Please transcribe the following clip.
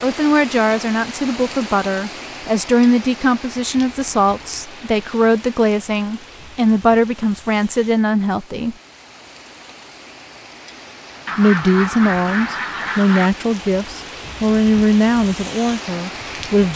Earthenware jars are not suitable for butter, as during the decomposition of the salts, they corrode the glazing, and the butter becomes rancid and unhealthy. No deeds and arms, no natural gifts, nor any renown as an orator would have